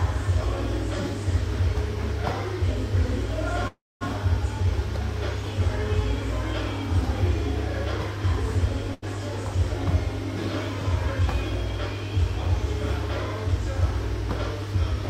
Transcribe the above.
(no speech)